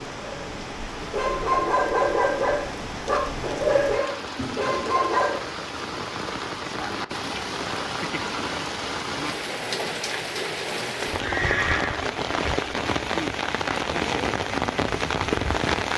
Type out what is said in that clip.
(no speech)